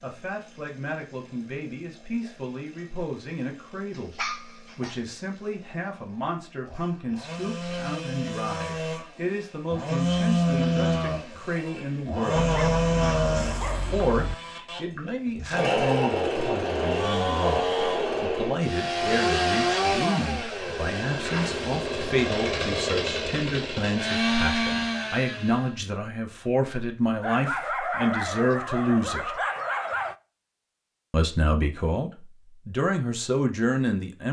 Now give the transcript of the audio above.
A fat, phlegmatic-looking baby is peacefully reposing in a cradle, which is simply half a monster pumpkin scooped out and dried. It is the most intensely rustic cradle in the world. Or it may have been blighted ere it reached blooming by absence oft fatal to such tender plants of passion. I acknowledge that I have forfeited my life and deserve to lose it. Must now be called. During her sojourn in the